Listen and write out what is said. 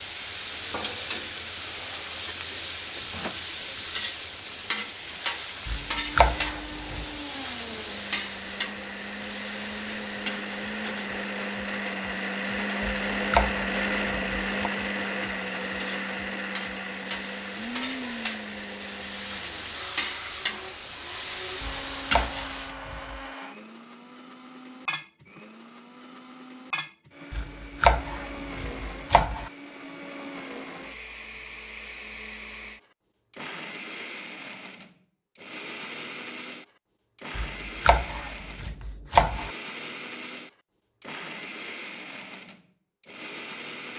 (no speech)